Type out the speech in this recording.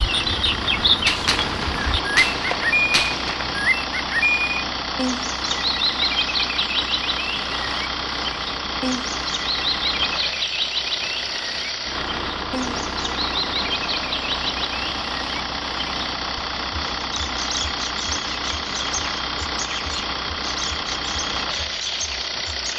(no speech)